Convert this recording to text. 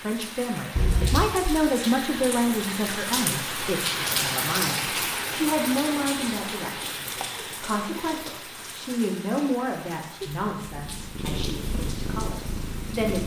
French family. It might have known as much of their languages as her own, if she had a mind. She had no mind in that direction. Consequently, she knew no more of that nonsense, as she was pleased to call it, than